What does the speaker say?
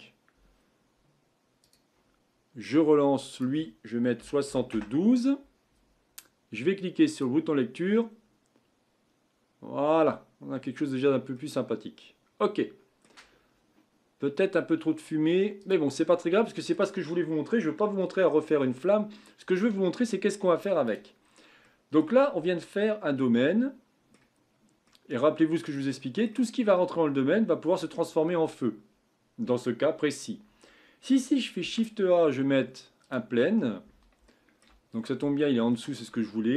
Je relance, lui, je vais mettre 72. Je vais cliquer sur le bouton lecture. Voilà, on a quelque chose déjà d'un peu plus sympathique. Ok. Peut-être un peu trop de fumée, mais bon, c'est pas très grave parce que c'est pas ce que je voulais vous montrer. Je ne veux pas vous montrer à refaire une flamme. Ce que je veux vous montrer, c'est qu'est-ce qu'on va faire avec. Donc là, on vient de faire un domaine. Et rappelez-vous ce que je vous expliquais. Tout ce qui va rentrer dans le domaine va pouvoir se transformer en feu. Dans ce cas précis. Si ici, je fais Shift A, je vais mettre un plane. Donc ça tombe bien, il est en dessous, c'est ce que je voulais.